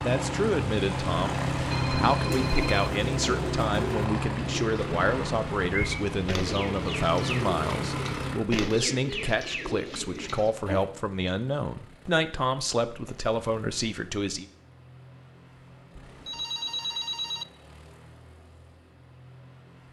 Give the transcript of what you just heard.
That's true, admitted Tom. How can we pick out any certain time when we can be sure that wireless operators within a zone of 1,000 miles will be listening to catch clicks which call for help from the unknown? At night, Tom slept with the telephone receiver to his ear.